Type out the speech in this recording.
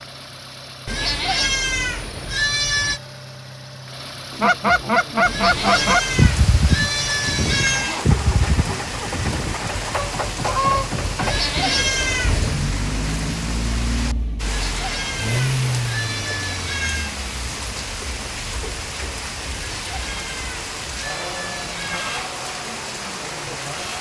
(no speech)